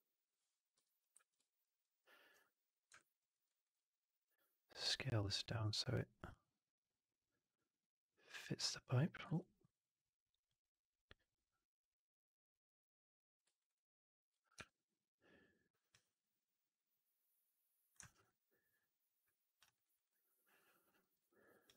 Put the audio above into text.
Scale this down so it fits the pipe. Oh.